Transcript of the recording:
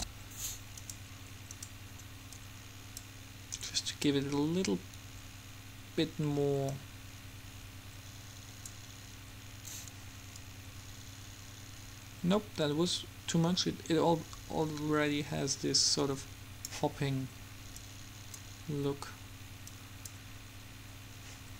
Just to give it a little bit more nope, that was too much. It already has this sort of hopping look.